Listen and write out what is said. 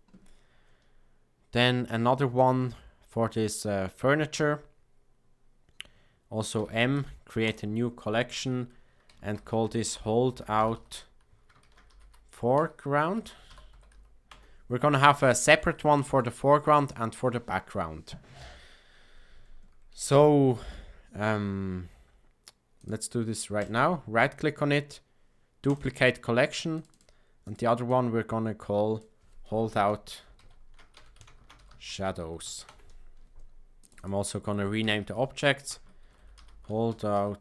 Then another one for this furniture. Also M, create a new collection and call this hold out foreground. We're gonna have a separate one for the foreground and for the background. So let's do this right now. Right click on it, duplicate collection, and the other one we're gonna call hold out shadows. I'm also gonna rename the objects hold out